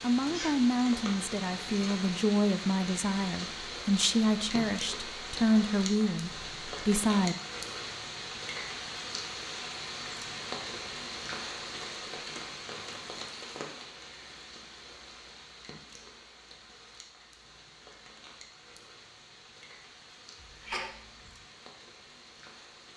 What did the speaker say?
Among thy mountains did I feel the joy of my desire, and she I cherished turned her wheel beside.